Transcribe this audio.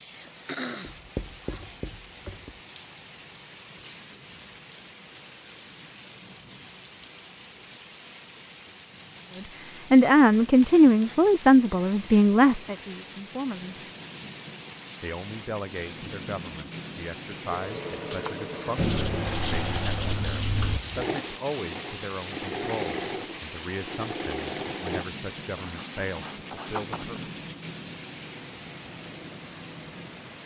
And Anne continuing fully sensible of his being less at ease than formerly. They only delegate to their government the exercise of such of its functions as may be necessary, subject always to their own control, and the reassumption whenever such government fails to fulfill the purpose.